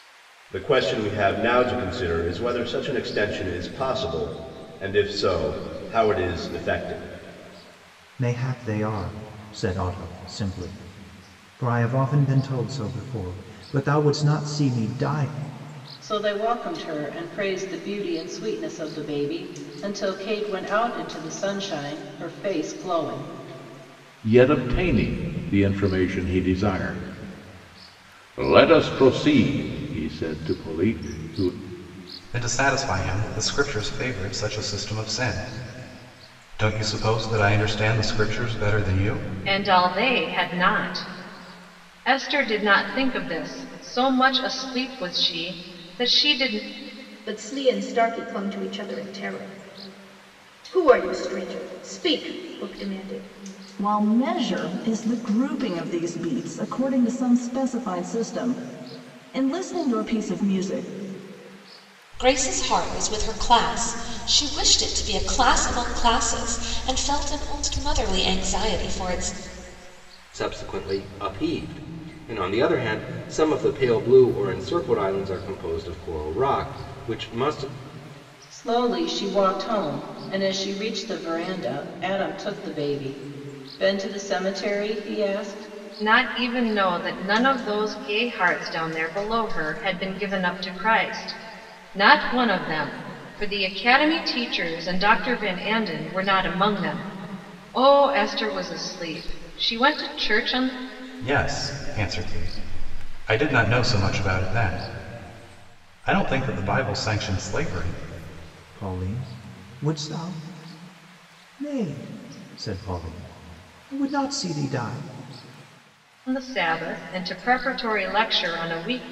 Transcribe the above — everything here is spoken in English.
The question we have now to consider is whether such an extension is possible, and if so, how it is effected. Mayhap they are, said Otto, simply. For I have often been told so before, but thou wouldst not see me die. So they welcomed her and praised the beauty and sweetness of the baby, until Kate went out into the sunshine, her face glowing, yet obtaining the information he desired. Let us proceed, he said to Polite, and to satisfy him that the Scriptures favored such a system of sin. Don't you suppose that I understand the Scriptures better than you? And all they had not. Esther did not think of this, so much asleep was she, that she didn't. But Slee and Starkey clung to each other in terror. Who are you, stranger? Speak, Book demanded. While measure is the grouping of these beats according to some specified system. In listening to a piece of music, Grace's heart was with her class. She wished it to be a class among classes, and felt an almost motherly anxiety for its subsequently upheaved. And on the other hand, some of the pale blue or encircled islands are composed of coral rock, which must... Slowly she walked home, and as she reached the veranda, Adam took the baby. Been to the cemetery, he asked. Not even know that none of those gay hearts down there below her had been given up to Christ. Not one of them, for the academy teachers and Dr. Van Anden were not among them. Oh, Esther was asleep. She went to church on... Yes, answered Kate. I did not know so much about it then. I don't think that the Bible sanctions slavery. Pauline, wouldst thou? Nay, said Pauline. I would not see thee die. On the Sabbath, and to preparatory lecture on a week